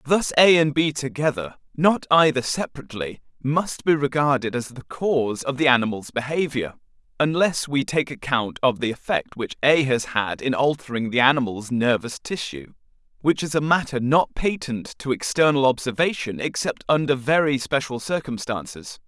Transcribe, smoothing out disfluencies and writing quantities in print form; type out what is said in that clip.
Thus A and B together, not either separately, must be regarded as the cause of the animal's behavior, unless we take account of the effect which A has had in altering the animal's nervous tissue, which is a matter not patent to external observation except under very special circumstances.